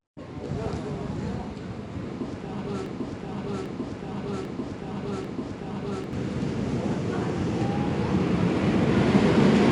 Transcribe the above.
(no speech)